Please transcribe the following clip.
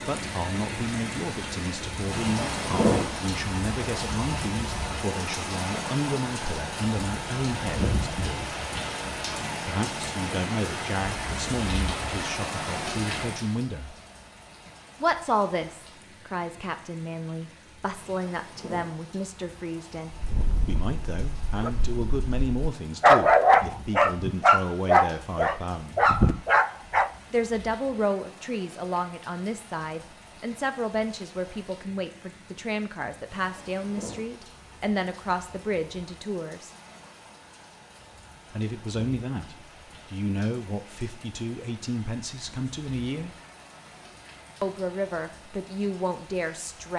But I'll not be made your victim, Mr. Caudle, not I. You shall never get at my keys, for they shall lie under my pillow, under my own head, Mr. Caudle. Perhaps you don't know that Jack this morning knocked his shuttlecock through his bedroom window. What's all this? Cries Captain Manly, bustling up to them with Mr. Freesden. We might, though, and do a good many more things too, if people didn't throw away their £5. There's a double row of trees along it on this side, and several benches where people can wait for the tram cars that pass down the street, and then across the bridge into Tours. And if it was only that, do you know what 52 18 pences come to in a year? Over a river that you won't dare stretch.